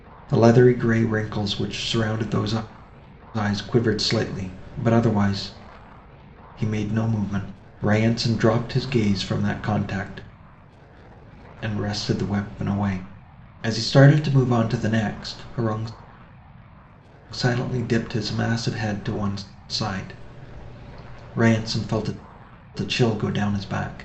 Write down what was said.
The leathery grey wrinkles which surrounded those eyes quivered slightly, but otherwise he made no movement. Ryanson dropped his gaze from that contact, and wrested the weapon away. As he started to move on to the next, Harung silently dipped his massive head to one side. Ryanson felt the chill go down his back.